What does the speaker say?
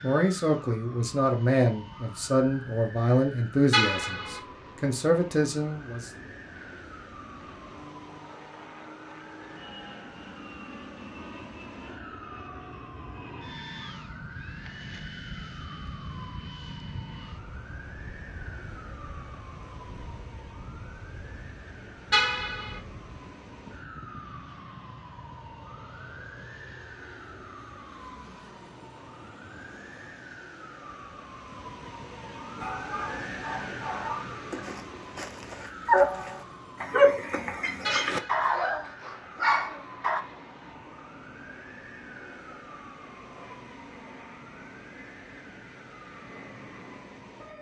Maurice Oakley was not a man of sudden or violent enthusiasms. Conservatism was